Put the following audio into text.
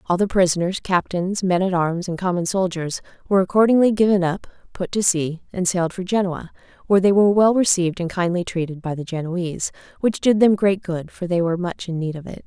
All the prisoners, captains, men-at-arms, and common soldiers were accordingly given up, put to sea, and sailed for Genoa, where they were well received and kindly treated by the Genoese, which did them great good, for they were much in need of it.